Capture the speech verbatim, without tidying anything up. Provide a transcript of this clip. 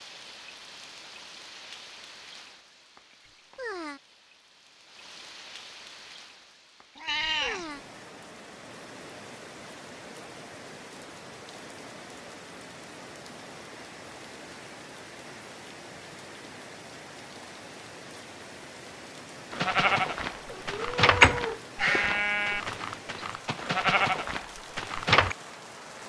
(no speech)